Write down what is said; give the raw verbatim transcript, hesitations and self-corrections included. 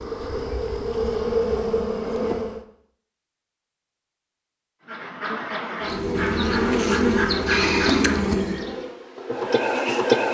(no speech)